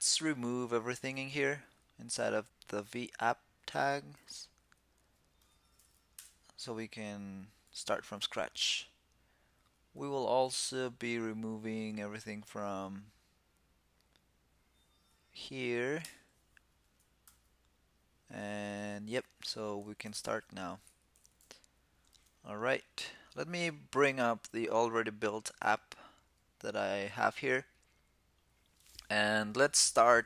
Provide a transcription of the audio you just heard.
let's remove everything in here inside of the v-app tags so we can start from scratch. We will also be removing everything from here, and yep, so we can start now. Alright, let me bring up the already built app that I have here, and let's start